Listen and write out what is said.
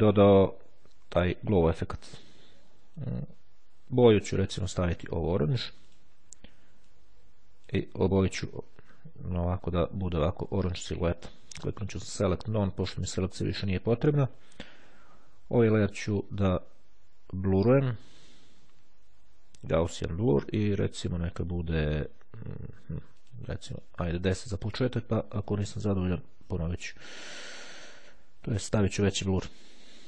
taj glow efekat. Boju ću recimo staviti ovo oranž i obojit ću ovako da bude ovako oranž silueta. Kliknut ću select none, pošto mi selekcija više nije potrebna. Ovaj layer ću da blurujem, Gaussian blur, i recimo neka bude recimo, ajde 10 za početak, pa ako nisam zadovoljan ponovit ću, to je stavit ću veći blur.